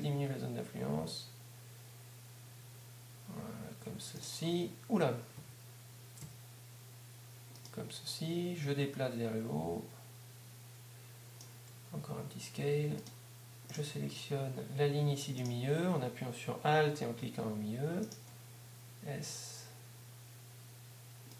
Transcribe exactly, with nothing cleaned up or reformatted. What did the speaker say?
diminuer la zone d'influence. Voilà, comme ceci. Oula! Comme ceci. Je déplace vers le haut. Encore un petit scale. Je sélectionne la ligne ici du milieu en appuyant sur Alt et en cliquant au milieu. S.